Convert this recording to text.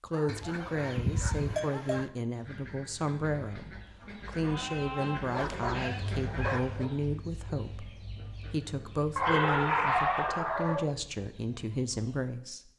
clothed in gray save for the inevitable sombrero, clean-shaven, bright-eyed, capable, renewed with hope. He took both women with a protecting gesture into his embrace.